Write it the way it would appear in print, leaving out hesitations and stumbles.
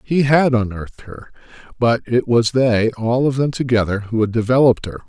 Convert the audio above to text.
He had unearthed her, but it was they, all of them together, who had developed her.